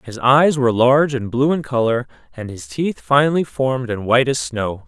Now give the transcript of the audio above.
His eyes were large and blue in color, and his teeth finely formed and white as snow.